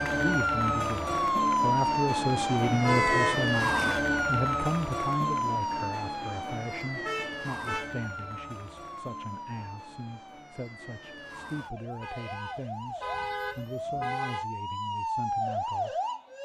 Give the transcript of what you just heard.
grieved Megadeth, for after associating with her so much, he had come to kind of like her after a fashion, notwithstanding she was such an ass and said such stupid, irritating things, and was so nauseatingly sentimental.